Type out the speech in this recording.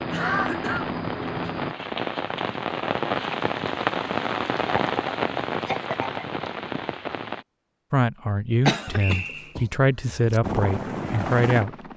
Front, aren't you? Tim. He tried to sit upright and cried out,